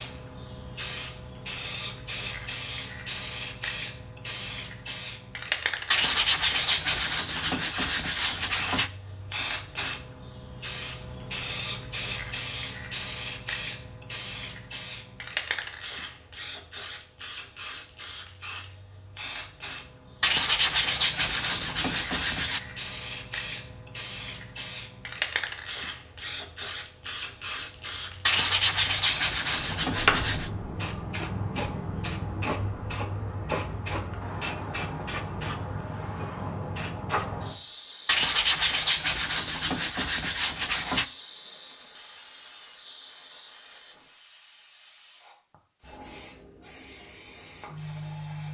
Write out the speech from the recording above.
(no speech)